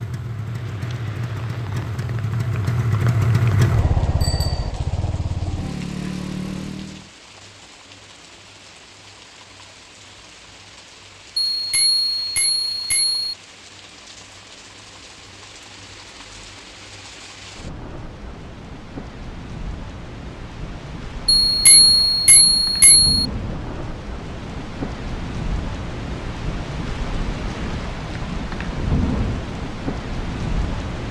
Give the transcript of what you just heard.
(no speech)